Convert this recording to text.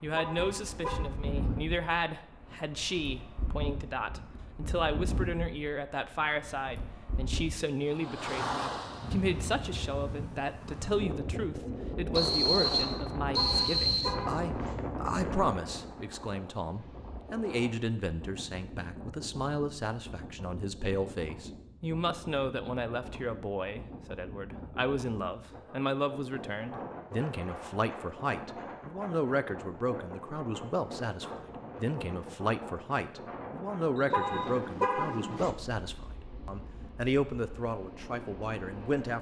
You had no suspicion of me, neither had she, pointing to Dot, until I whispered in her ear at that fireside, and she so nearly betrayed me. She made such a show of it that, to tell you the truth, it was the origin of my misgivings. I promise, exclaimed Tom, and the aged inventor sank back with a smile of satisfaction on his pale face. You must know that when I left here a boy, said Edward, I was in love, and my love was returned. Then came a flight for height. While no records were broken, the crowd was well satisfied. Then came a flight for height. While no records were broken, the crowd was well satisfied. And he opened the throttle a trifle wider and went after